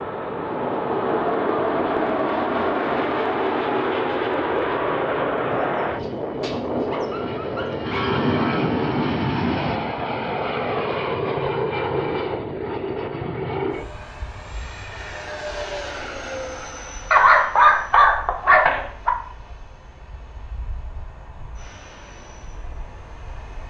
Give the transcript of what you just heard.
(no speech)